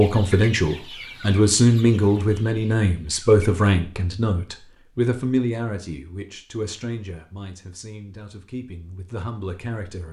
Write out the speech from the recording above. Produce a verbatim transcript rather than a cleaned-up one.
confidential, and was soon mingled with many names, both of rank and note, with a familiarity which to a stranger might have seemed out of keeping with the humbler character